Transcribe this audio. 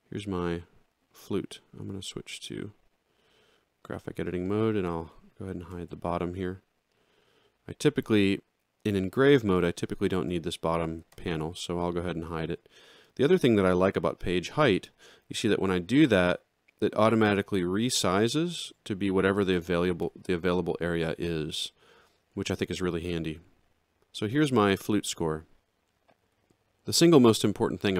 Here's my flute. I'm going to switch to graphic editing mode, and I'll go ahead and hide the bottom here. In engrave mode, I typically don't need this bottom panel, so I'll go ahead and hide it. The other thing that I like about page height, you see that when I do that, it automatically resizes to be whatever the available area is, which I think is really handy. So here's my flute score. The single most important thing